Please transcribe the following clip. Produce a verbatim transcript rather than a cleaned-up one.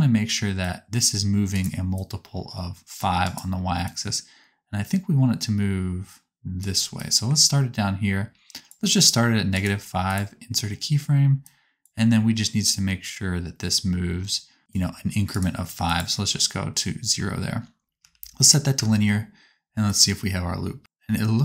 I make sure that this is moving a multiple of five on the y-axis, and I think we want it to move this way. So let's start it down here. Let's just start it at negative five, insert a keyframe, and then we just need to make sure that this moves, you know, an increment of five. So let's just go to zero there. Let's set that to linear, and let's see if we have our loop. And it looks